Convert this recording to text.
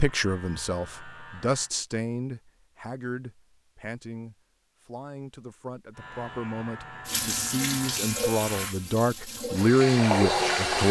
picture of himself, dust-stained, haggard, panting, flying to the front at the proper moment to seize and throttle the dark, leering witch of